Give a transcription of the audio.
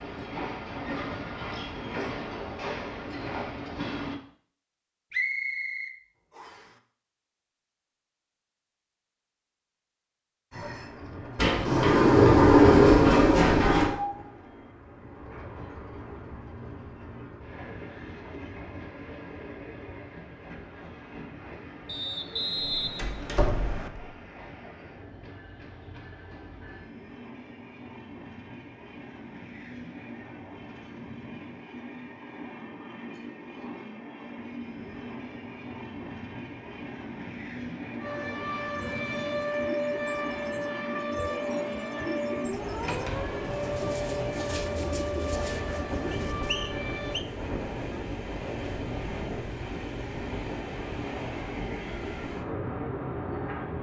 (no speech)